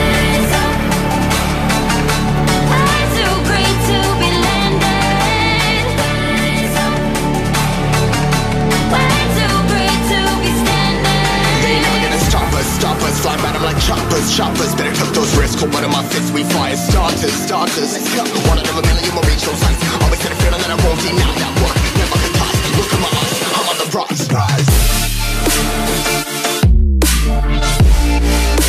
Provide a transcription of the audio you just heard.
Fly by them like choppers, better took those risks. Hold one of my fists, we fire starters. Let's go. One of them a million will reach those heights. Always had a feeling that I won't deny that work. Never could toss. Look at my eyes, I'm on the rocks.